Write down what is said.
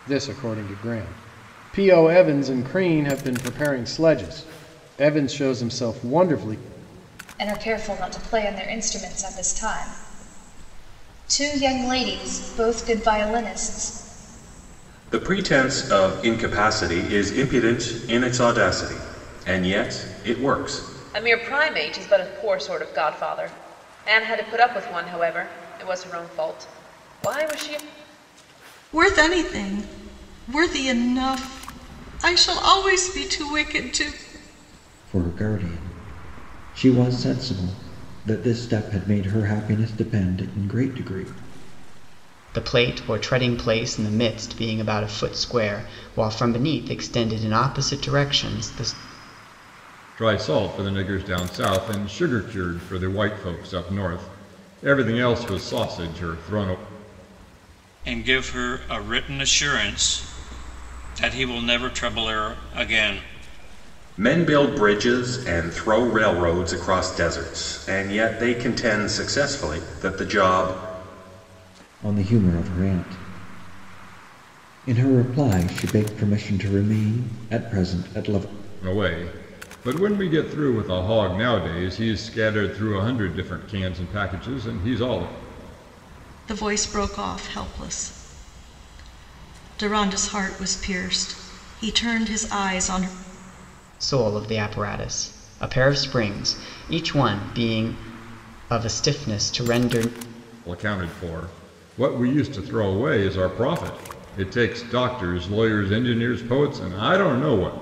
This according to Graham. P.O. Evans and Crean have been preparing sledges. Evans shows himself wonderfully and are careful not to play on their instruments at this time. 2 young ladies, both good violinists. The pretense of incapacity is impudent in its audacity, and yet it works. A mere primate is but a poor sort of godfather. Anne had to put up with one, however. It was her own fault. Why was she worth anything? Worthy enough. I shall always be too wicked to... For her guardian. She was sensible that this step had made her happiness depend in great degree. The plate or treading place in the midst being about a foot square, while from beneath extended in opposite directions the dry salt for the niggers down south and sugar cured for the white folks up north. Everything else was sausage or thrown up. And give her a written assurance that he will never trouble her again. Men build bridges and throw railroads across deserts, and yet they contend successfully that the job... On the humor of her aunt. In her reply, she begged permission to remain, at present, at Level away. But when we get through with a hog nowadays, he's scattered through 100 different cans and packages, and he's all... The voice broke off, helpless. Deronda's heart was pierced. He turned his eyes on her sole of the apparatus, a pair of springs, each one being of a stiffness to render accounted for. What we used to throw away is our profit. It takes doctors, lawyers, engineers, poets, and I don't know what.